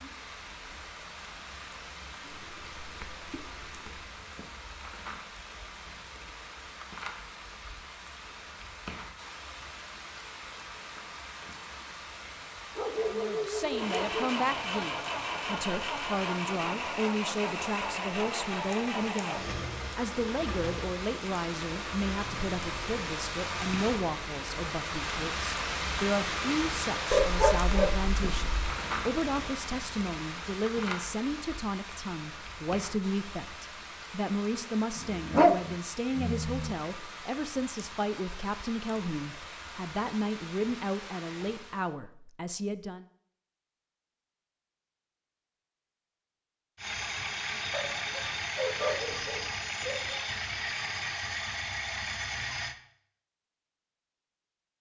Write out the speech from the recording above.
Saying that have come back again. The turf, hard and dry, only showed the tracks of a horse when going in a gallop, as the laggard or late riser may have to put up with cold biscuit and no waffles or buckwheat cakes. There are few such on a southern plantation. Oberdoffer's testimony, delivered in a semi-Teutonic tongue, was to the effect that Maurice the Mustanger, who had been staying at his hotel ever since his fight with Captain Calhoun, had that night ridden out at a late hour, as he had done.